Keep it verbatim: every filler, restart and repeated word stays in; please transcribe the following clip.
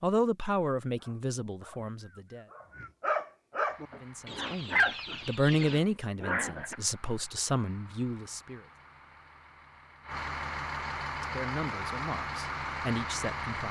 Although the power of making visible the forms of the dead of incense only, the burning of any kind of incense is supposed to summon viewless spirits. Their numbers are marks, and each set comprises